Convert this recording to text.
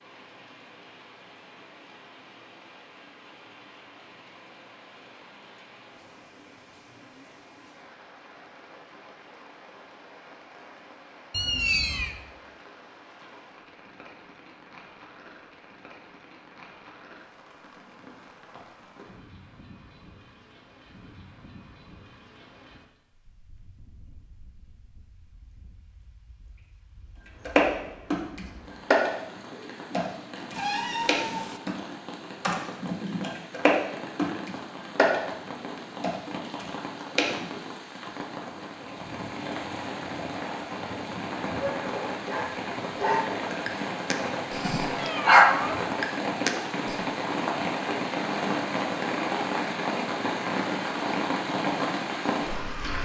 (no speech)